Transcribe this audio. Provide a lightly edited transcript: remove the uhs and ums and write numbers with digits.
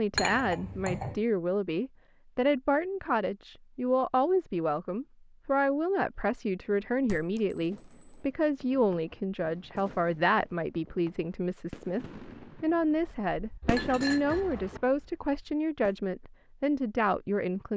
to add, my dear Willoughby, that at Barton Cottage you will always be welcome, for I will not press you to return here immediately, because you only can judge how far that might be pleasing to Mrs. Smith, and on this head I shall be no more disposed to question your judgment than to doubt your inclination.